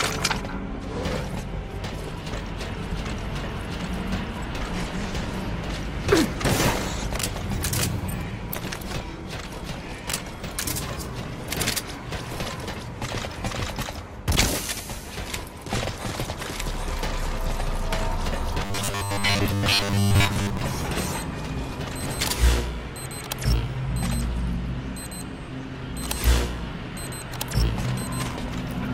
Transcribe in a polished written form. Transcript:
(no speech)